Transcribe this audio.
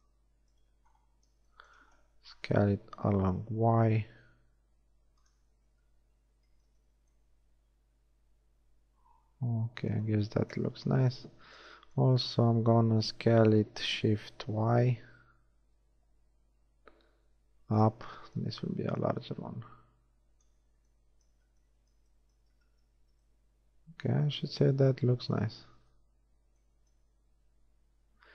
Scale it along Y. Okay, I guess that looks nice. Also, I'm gonna scale it Shift Y up. This will be a larger one. Okay, I should say that looks nice.